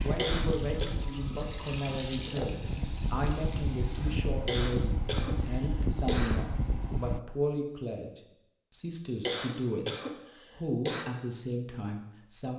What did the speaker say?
When we were ready to embark on our return, I met on the seashore a lady, handsome but poorly clad, sisters to do it, who at the same time